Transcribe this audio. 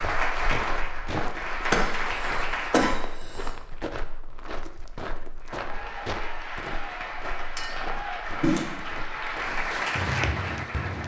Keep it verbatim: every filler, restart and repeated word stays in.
(no speech)